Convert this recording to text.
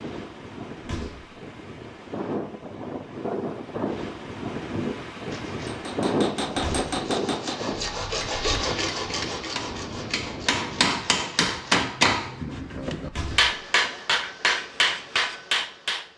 (no speech)